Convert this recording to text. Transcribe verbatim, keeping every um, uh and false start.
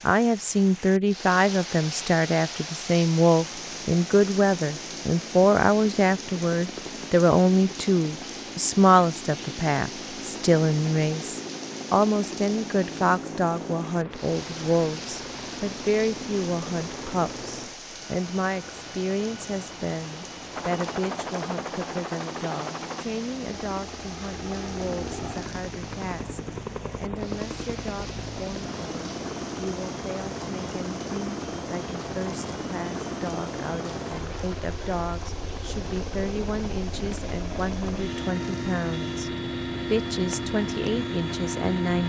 I have seen thirty-five of them start after the same wolf in good weather, and four hours afterward there were only two, the smallest of the pack, still in the race. Almost any good fox dog will hunt old wolves, but very few will hunt pups, and my experience has been that a bitch will hunt quicker than a dog. Training a dog to hunt young wolves is a harder task, and unless your dog is born for it, you will fail to make anything like a first-class dog out of them. Weight of dogs should be thirty-one inches and one hundred twenty pounds. Bitches twenty-eight inches and nine